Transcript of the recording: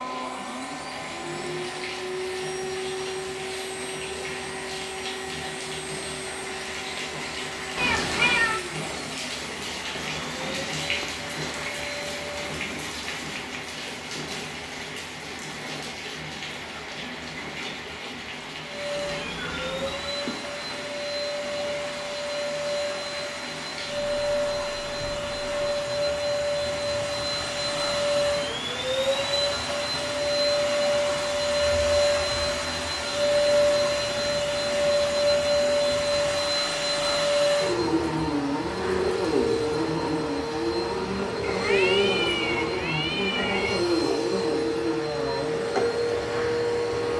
(no speech)